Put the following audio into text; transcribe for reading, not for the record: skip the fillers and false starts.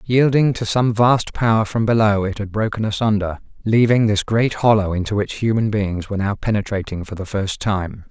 Yielding to some vast power from below, it had broken asunder, leaving this great hollow into which human beings were now penetrating for the first time.